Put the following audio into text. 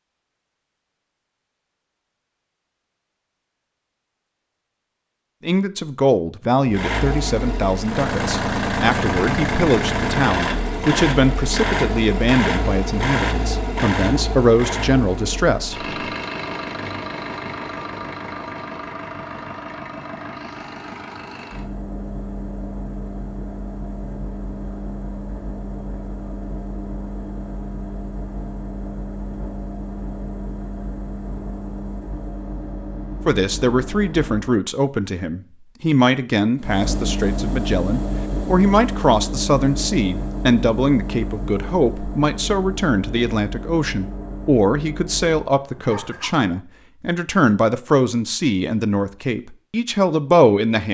Ingots of gold valued at 37,000 ducats. Afterward he pillaged the town, which had been precipitately abandoned by its inhabitants. From thence arose general distress. For this there were 3 different routes open to him. He might again pass the Straits of Magellan, or he might cross the Southern Sea, and doubling the Cape of Good Hope, might so return to the Atlantic Ocean, or he could sail up the coast of China, and return by the Frozen Sea and the North Cape. Each held a bow in the hand